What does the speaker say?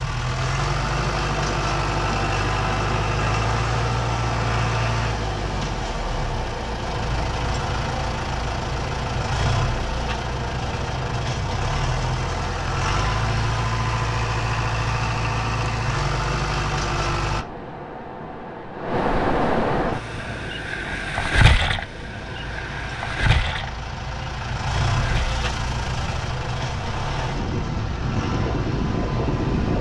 (no speech)